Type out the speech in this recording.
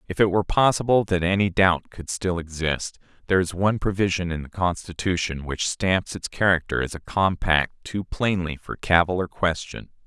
If it were possible that any doubt could still exist, there is one provision in the Constitution which stamps its character as a compact too plainly for cavil or question.